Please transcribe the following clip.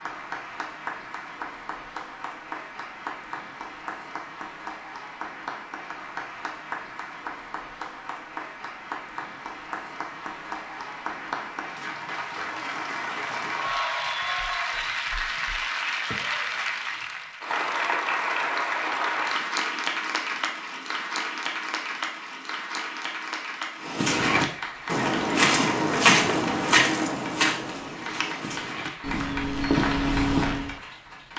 (no speech)